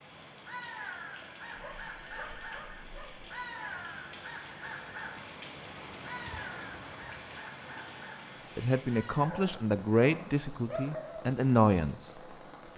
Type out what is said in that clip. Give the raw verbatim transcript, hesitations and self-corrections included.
It had been accomplished under great difficulty and annoyance.